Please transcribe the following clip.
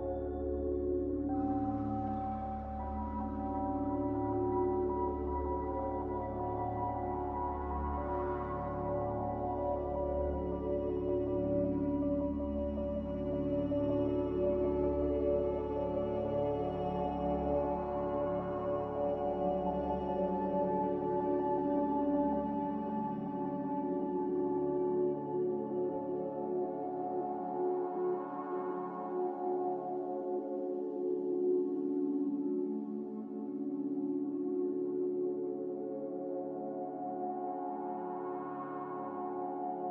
(no speech)